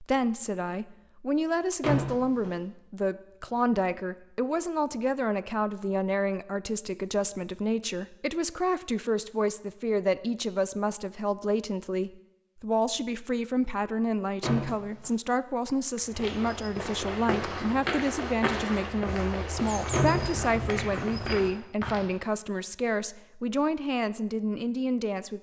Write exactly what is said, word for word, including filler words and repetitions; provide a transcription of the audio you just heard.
"Then," said I, "when you led us against the lumberman, the Klondiker, it wasn't altogether on account of the unerring artistic adjustment of nature. It was Kraft who first voiced the fear that each of us must have held latently. The walls should be free from pattern and light and color, since dark walls necessitate much artificial light and have the disadvantage of making a room look small. Back to ciphers went we three, and finding customers scarce, we joined hands and did an Indian dance with